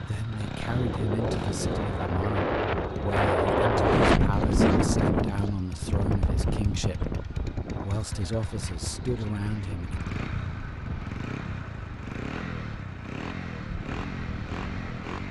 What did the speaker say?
Then they carried him into the city of Aman, where he entered his palace and sat down on the throne of his kingship, whilst his officers stood around him.